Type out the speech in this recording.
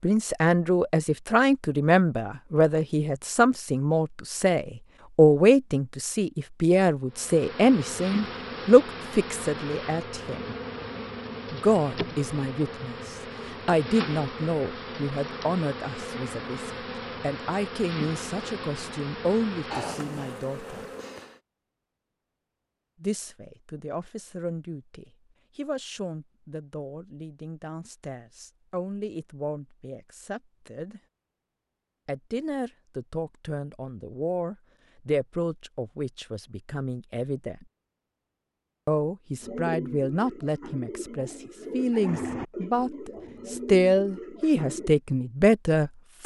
Prince Andrew, as if trying to remember whether he had something more to say, or waiting to see if Pierre would say anything, looked fixedly at him. "God is my witness. I did not know you had honored us with a visit, and I came in such a costume only to see my daughter." This way to the officer on duty. He was shown the door leading downstairs, only it won't be accepted. At dinner, the talk turned on the war, the approach of which was becoming evident. Oh, his pride will not let him express his feelings, but still he has taken it better